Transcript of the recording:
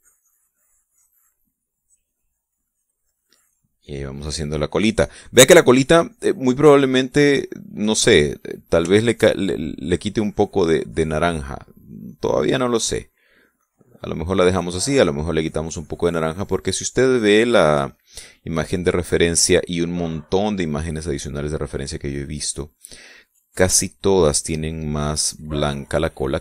Y ahí vamos haciendo la colita. Vea que la colita muy probablemente, no sé, tal vez le quite un poco de naranja. Todavía no lo sé. A lo mejor la dejamos así, a lo mejor le quitamos un poco de naranja, porque si usted ve la imagen de referencia y un montón de imágenes adicionales de referencia que yo he visto, casi todas tienen más blanca la cola